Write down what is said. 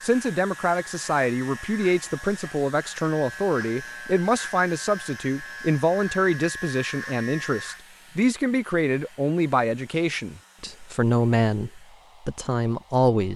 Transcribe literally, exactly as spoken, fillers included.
Since a democratic society repudiates the principle of external authority, it must find a substitute in voluntary disposition and interest. These can be created only by education. For no man, the time always